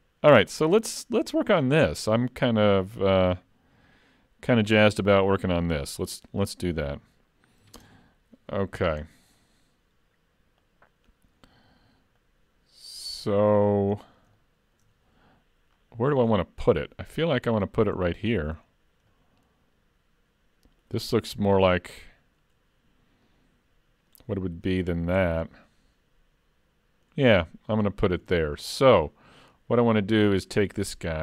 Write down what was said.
All right, so let's work on this. I'm kind of jazzed about working on this. Let's do that. Okay. So where do I want to put it? I feel like I want to put it right here. This looks more like what it would be than that. Yeah, I'm going to put it there. So what I want to do is take this guy.